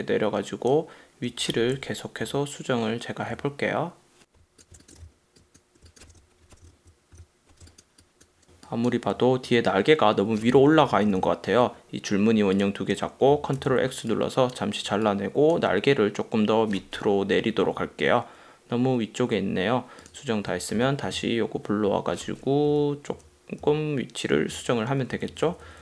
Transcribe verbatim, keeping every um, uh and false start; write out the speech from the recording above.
내려가지고 위치를 계속해서 수정을 제가 해볼게요. 아무리 봐도 뒤에 날개가 너무 위로 올라가 있는 것 같아요. 이 줄무늬 원형 두 개 잡고 컨트롤 X 눌러서 잠시 잘라내고 날개를 조금 더 밑으로 내리도록 할게요. 너무 위쪽에 있네요. 수정 다 했으면 다시 요거 불러와 가지고 조금 위치를 수정을 하면 되겠죠.